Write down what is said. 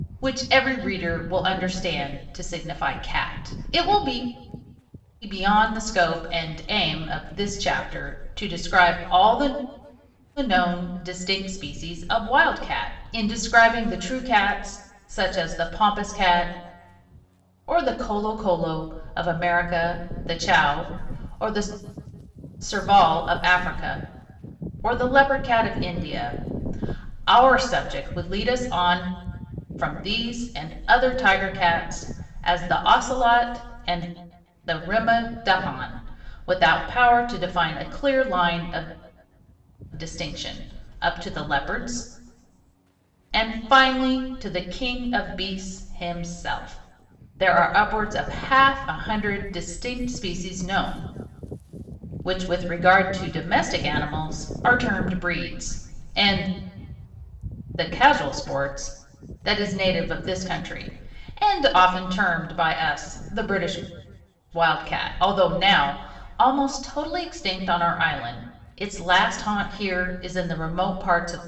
which every reader will understand to signify cat. It will be beyond the scope and aim of this chapter to describe all the known distinct species of wildcat. In describing the true cats, such as the pampas cat, or the colo of America, the chow, or the serval of Africa, or the leopard cat of India, our subject would lead us on from these and other tiger cats as the ocelot and the Rima-Dahan, without power to define a clear line of distinction, up to the leopards, and finally to the king of beasts himself. There are upwards of 100 distinct species known, which with regard to domestic animals are termed breeds, and the casual sports that is native of this country, and often termed by us the British wildcat, although now almost totally extinct on our island. Its last haunt here is in the remote parts of